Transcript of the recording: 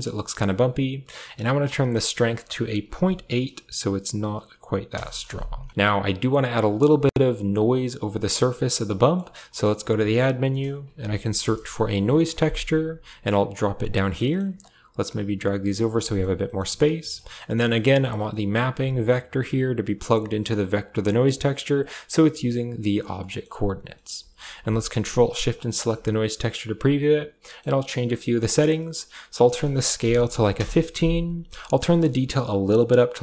It looks kind of bumpy, and I want to turn the strength to a 0.8 so it's not quite that strong. Now I do want to add a little bit of noise over the surface of the bump, so let's go to the add menu and I can search for a noise texture and I'll drop it down here. Let's maybe drag these over so we have a bit more space. And then again, I want the mapping vector here to be plugged into the vector of the noise texture, so it's using the object coordinates. And let's Control Shift and select the noise texture to preview it, and I'll change a few of the settings. So I'll turn the scale to like a 15. I'll turn the detail a little bit up to